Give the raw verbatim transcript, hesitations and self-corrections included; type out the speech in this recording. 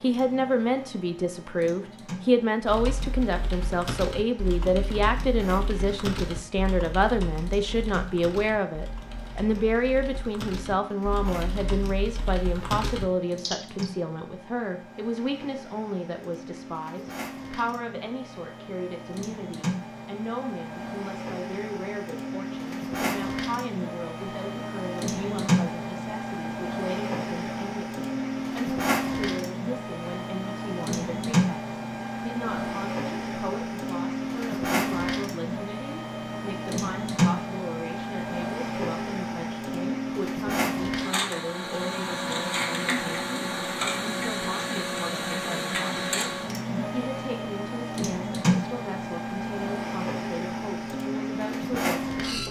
He had never meant to be disapproved. He had meant always to conduct himself so ably that if he acted in opposition to the standard of other men, they should not be aware of it. And the barrier between himself and Romola had been raised by the impossibility of such concealment with her. It was weakness only that was despised. Power of any sort carried its immunity, and no man, unless by very rare good fortune, could mount high in the world without incurring a few unpleasant necessities which laid him open to enmity. And perhaps there was missing when enmity wanted a pretext. Did not Confucius, poet and philosopher of unrivaled liturgy, make the finest possible oration at Naples to welcome the French king, who had come to meet one of the little early this morning from the king, and so Confucius wanted to fight Confucius. He had taken into his hands a crystal vessel containing a contemplated host, and was about to address the people